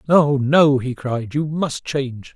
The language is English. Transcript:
"Oh, no," he cried, "you must change.